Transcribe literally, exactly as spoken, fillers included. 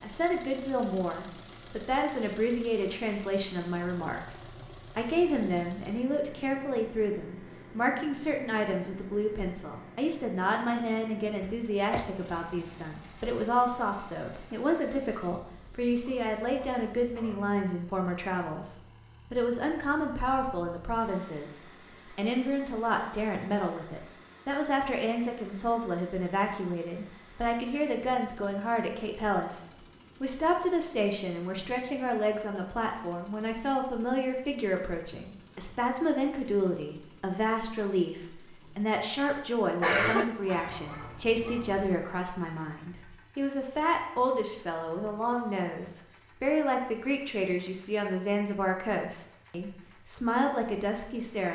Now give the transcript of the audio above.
I said a good deal more, but that is an abbreviated translation of my remarks. I gave him them, and he looked carefully through them, marking certain items with a blue pencil. I used to nod my head and get enthusiastic about these stunts, but it was all soft soap. It wasn't difficult, for you see I had laid down a good many lines in former travels. But it was uncommon powerful in the provinces, and Imgren Talot daren't meddle with it. That was after Anzac and Suvla had been evacuated, but I could hear the guns going hard at Cape Helles. We stopped at a station and were stretching our legs on the platform when I saw a familiar figure approaching. A spasm of incredulity, a vast relief, and that sharp joy which comes of reaction, chased each other across my mind. He was a fat, oldish fellow with a long nose, very like the Greek traders you see on the Zanzibar coast. He smiled like a dusky seraph.